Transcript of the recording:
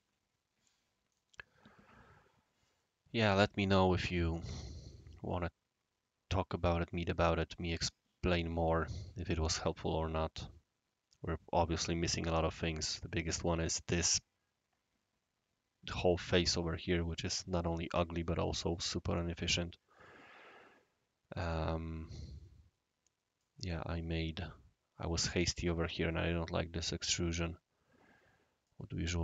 Yeah, let me know if you want to talk about it, meet about it, me explain more if it was helpful or not. We're obviously missing a lot of things. The biggest one is this whole face over here, which is not only ugly but also super inefficient. Yeah, I was hasty over here and I don't like this extrusion. What do we usually